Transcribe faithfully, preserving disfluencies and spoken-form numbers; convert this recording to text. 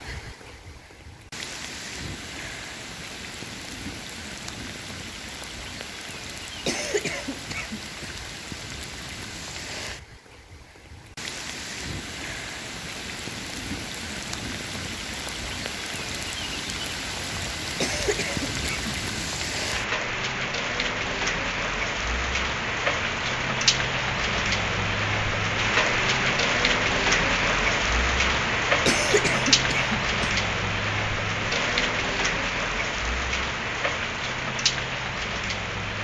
(no speech)